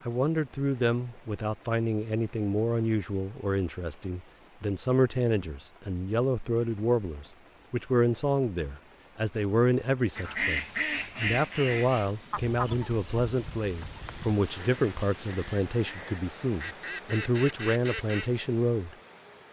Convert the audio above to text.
I wandered through them without finding anything more unusual or interesting than summer tanagers and yellow-throated warblers, which were in song there, as they were in every such place, and after a while came out into a pleasant glade, from which different parts of the plantation could be seen, and through which ran a plantation road.